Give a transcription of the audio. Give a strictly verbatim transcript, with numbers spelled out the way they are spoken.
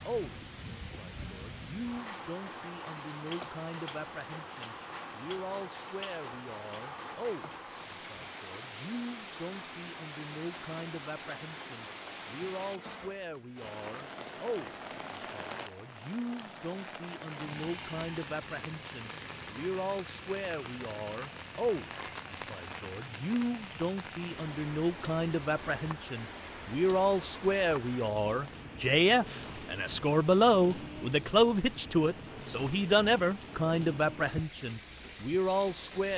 Oh, cried George, you don't be under no kind of apprehension. We're all square, we are. Oh, cried George, you don't be under no kind of apprehension. We're all square, we are. Oh, cried George, you don't be under no kind of apprehension. We're all square, we are. Oh, cried George, you don't be under no kind of apprehension. We're all square, we are. J F, and a score below, with a clove hitched to it, so he done ever kind of apprehension. We're all square.